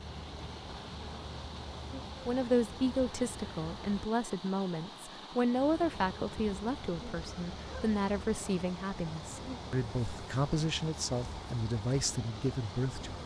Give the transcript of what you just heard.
One of those egotistical and blessed moments when no other faculty is left to a person than that of receiving happiness. Both the composition itself and the device that had given birth to it.